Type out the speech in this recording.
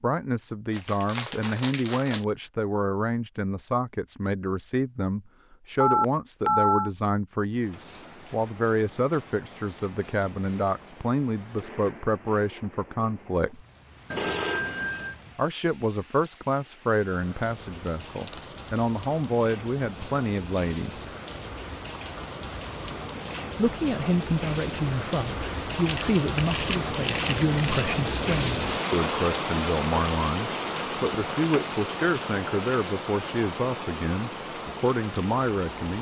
brightness of these arms, and the handy way in which they were arranged in the sockets made to receive them, showed at once that they were designed for use, while the various other fixtures of the cabin and docks plainly bespoke preparation for conflict. Our ship was a first-class freighter and passage vessel, and on the home voyage we had plenty of ladies. Looking at him from directly in front, you will see that the muscular face gives you an impression of strength. Good question, Bill Marline. But the Sea Witch will scarce anchor there before she is off again, according to my reckoning.